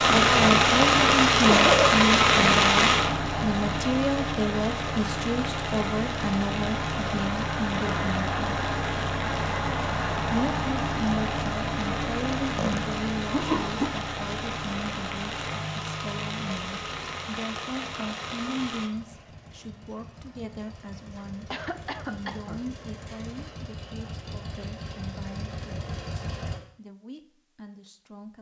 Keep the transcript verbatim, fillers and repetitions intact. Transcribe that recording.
But by overthinking the material payoff is used over and over again in different ways. Movement and lecture entirely enjoy lectures that all the time the wish of its fellow man. Therefore, all human beings should work together as one, enjoying equally the fruits of their combined efforts. The weak and the strong